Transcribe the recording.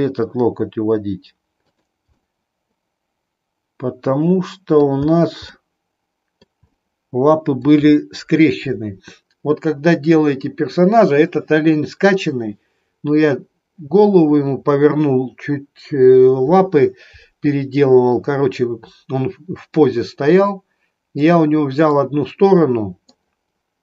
этот локоть уводить? Потому что у нас лапы были скрещены. Вот когда делаете персонажа, этот олень скачанный, но я голову ему повернул, чуть лапы переделывал, короче, он в позе стоял. Я у него взял одну сторону,